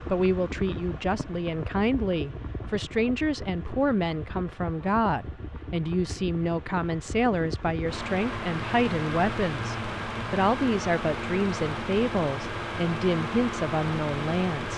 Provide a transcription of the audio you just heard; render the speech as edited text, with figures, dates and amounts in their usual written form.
but we will treat you justly and kindly, for strangers and poor men come from God, and you seem no common sailors by your strength and height and weapons. But all these are but dreams and fables, and dim hints of unknown lands.